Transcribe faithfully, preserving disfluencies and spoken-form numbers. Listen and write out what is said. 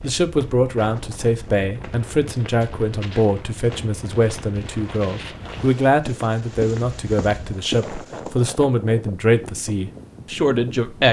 The ship was brought round to Safe Bay, and Fritz and Jack went on board to fetch Missus West and her two girls, who were glad to find that they were not to go back to the ship, for the storm had made them dread the sea. Shortage of